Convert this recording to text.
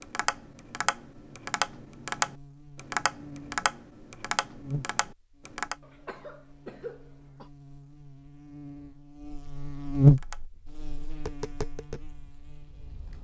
(no speech)